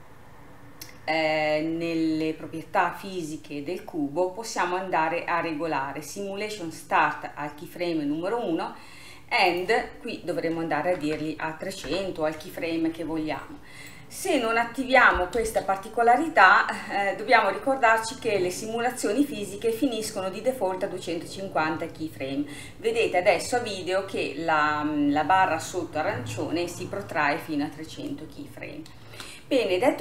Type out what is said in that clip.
nelle proprietà fisiche del cubo possiamo andare a regolare Simulation Start al keyframe numero 1 and qui dovremo andare a dirgli a 300 al keyframe che vogliamo. Se non attiviamo questa particolarità dobbiamo ricordarci che le simulazioni fisiche finiscono di default a 250 keyframe. Vedete adesso a video che la barra sotto arancione si protrae fino a 300 keyframe. Bene, detto